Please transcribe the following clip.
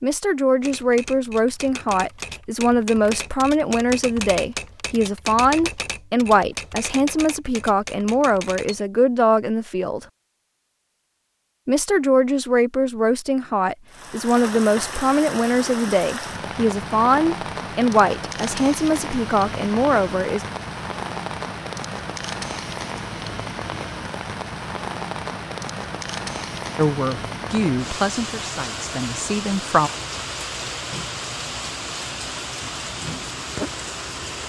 Mr. George's Raper's Roasting Hot is one of the most prominent winners of the day. He is a fawn and white, as handsome as a peacock, and moreover is a good dog in the field. Mr. George's Raper's Roasting Hot is one of the most prominent winners of the day. He is a fawn and white, as handsome as a peacock, and moreover is There were few pleasanter sights than to see them from